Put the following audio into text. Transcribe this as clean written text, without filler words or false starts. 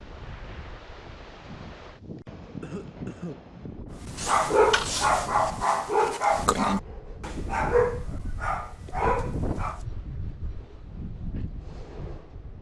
(no speech)